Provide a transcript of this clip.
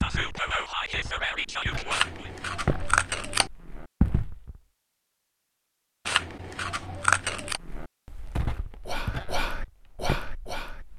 The super high is a very huge one.